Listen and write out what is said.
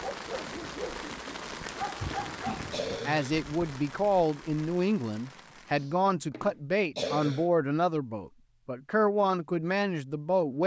as it would be called in New England, had gone to cut bait on board another boat, but Kirwan could manage the boat